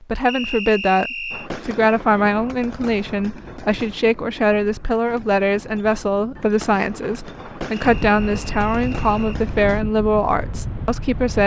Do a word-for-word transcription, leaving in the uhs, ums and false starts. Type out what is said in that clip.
But heaven forbid that, to gratify my own inclination, I should shake or shatter this pillar of letters and vessel of the sciences, and cut down this towering palm of the fair and liberal arts. The housekeeper said,